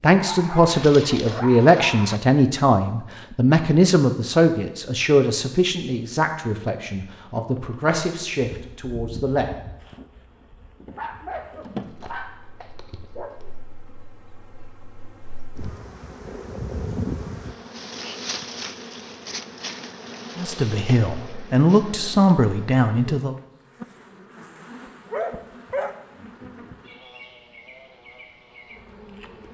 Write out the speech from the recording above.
Thanks to the possibility of re-elections at any time, the mechanism of the Soviets assured a sufficiently exact reflection of the progressive shift towards the left. Of the hill and looked somberly down into the